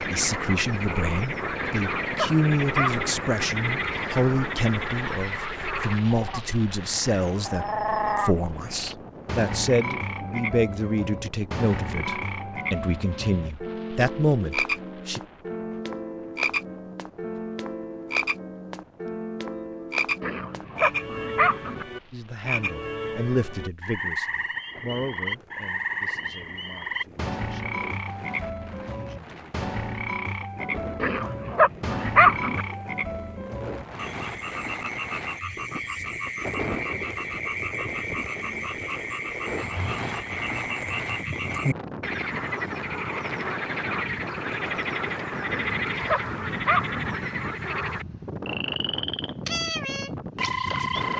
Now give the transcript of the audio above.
the secretion of the brain, the cumulative expression, wholly chemical, of the multitudes of cells that form us. That said, we beg the reader to take note of it, and we continue. That moment, is the handle, and lifted it vigorously. Moreover, and this is a remark